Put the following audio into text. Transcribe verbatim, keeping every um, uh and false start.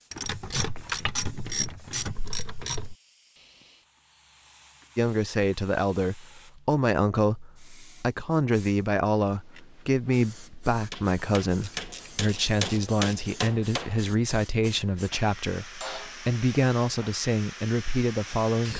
The younger say to the elder, "O my uncle, I conjure thee by Allah, give me back my cousin." When he chanted these lines he ended his recitation of the chapter, and began also to sing, and repeated the following